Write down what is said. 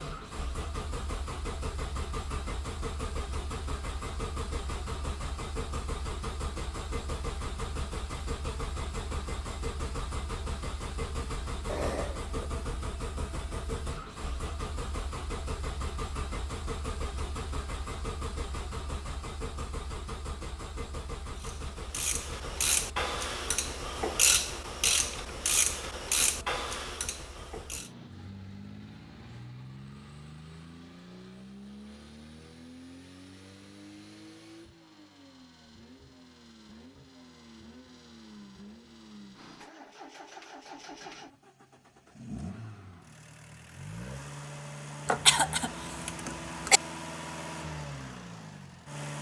(no speech)